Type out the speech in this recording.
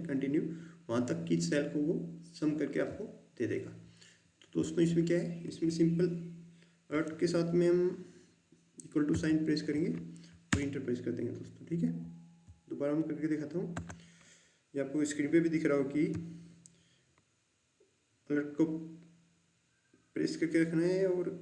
Continue वहाँ तक की सेल को वो सम करके आपको दे देगा। तो दोस्तों इसमें क्या है, इसमें सिंपल अर्थ के साथ में हम इक्वल टू साइन प्रेस करेंगे और इंटर प्रेस कर देंगे दोस्तों। ठीक है, दोबारा मैं करके दिखाता हूँ। ये आपको स्क्रीन पे भी दिख रहा हो कि अलर्ट को प्रेस करके रखना है और